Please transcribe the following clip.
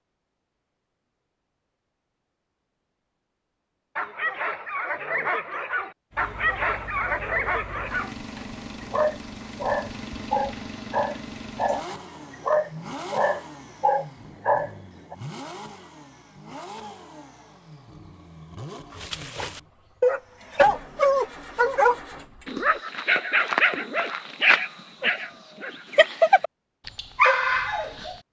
(no speech)